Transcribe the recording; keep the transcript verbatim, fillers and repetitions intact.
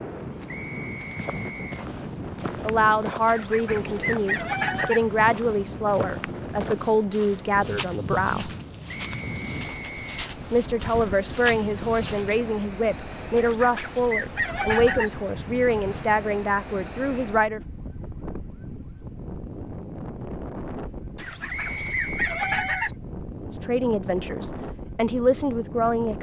The loud, hard breathing continued, getting gradually slower as the cold dews gathered on the brow. Mister Tulliver, spurring his horse and raising his whip, made a rush forward, and Wakem's horse, rearing and staggering backward, threw his rider... trading adventures, and he listened with growing